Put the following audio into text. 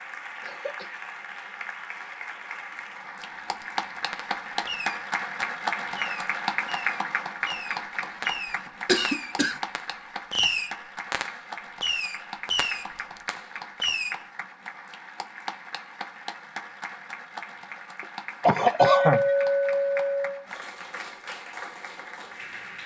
(no speech)